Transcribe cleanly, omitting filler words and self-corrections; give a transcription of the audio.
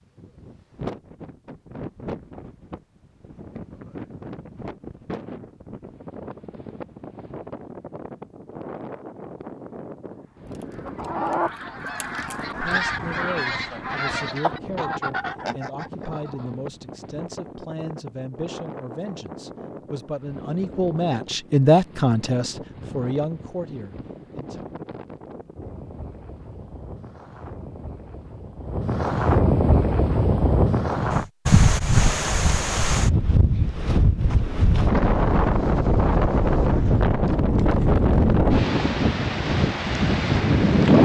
Of a severe character and occupied in the most extensive plans of ambition or vengeance, was but an unequal match in that contest for a young courtier.